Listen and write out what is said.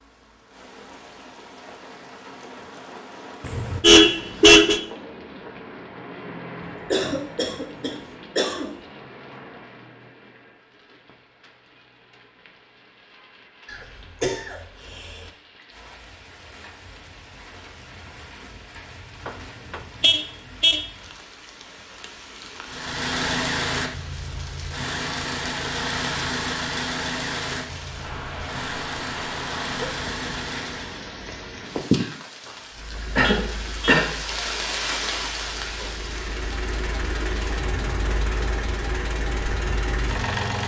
(no speech)